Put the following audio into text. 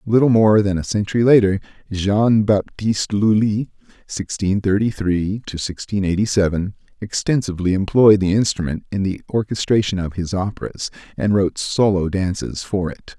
Little more than a century later, Jean-Baptiste Lully, 1633 to 1687, extensively employed the instrument in the orchestration of his operas and wrote solo dances for it.